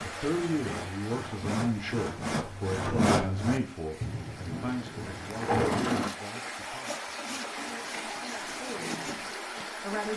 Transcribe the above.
For 30 years, he works as a longshoreman for a program's made for, and thanks to his wife, a rather